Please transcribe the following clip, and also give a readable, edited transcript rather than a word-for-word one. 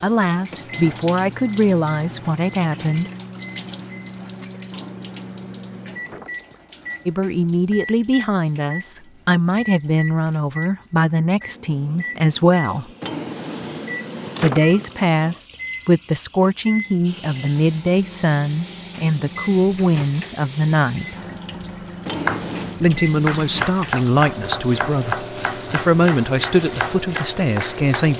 Alas, before I could realize what had happened, neighbor immediately behind us, I might have been run over by the next team as well. The days passed, with the scorching heat of the midday sun and the cool winds of the night, linking an almost startling likeness to his brother, and for a moment I stood at the foot of the stairs, scarce able